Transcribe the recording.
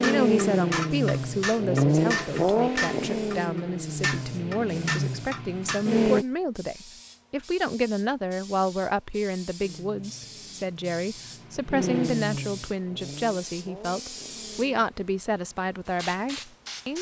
He said Uncle Felix, who loaned us his houseboat to make that trip down the Mississippi to New Orleans, was expecting some important mail today." "If we don't get another while we're up here in the big woods," said Jerry, suppressing the natural twinge of jealousy he felt, "we ought to be satisfied with our bag."